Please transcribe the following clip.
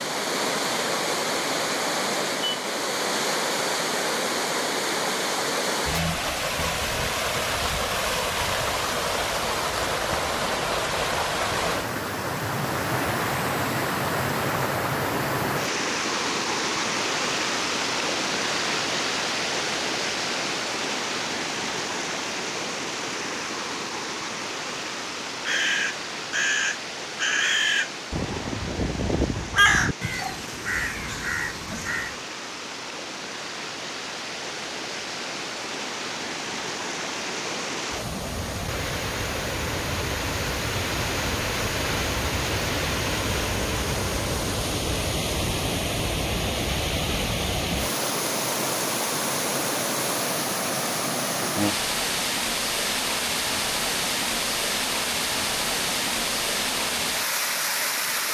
(no speech)